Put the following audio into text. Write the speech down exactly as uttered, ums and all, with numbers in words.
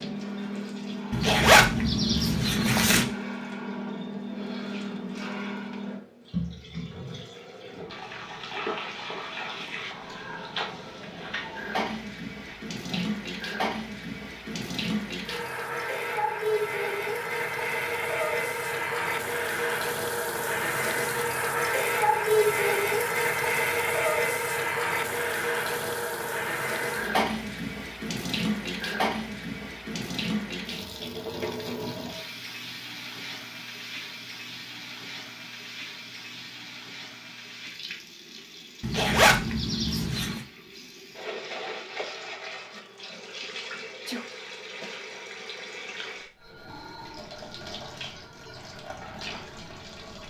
(no speech)